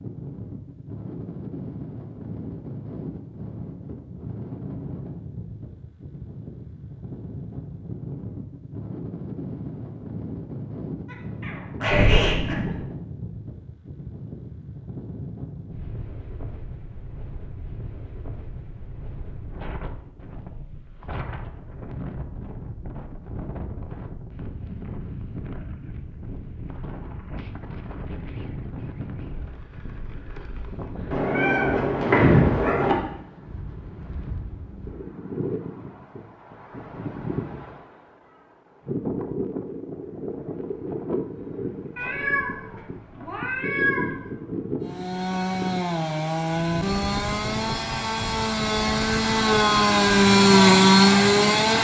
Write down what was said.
(no speech)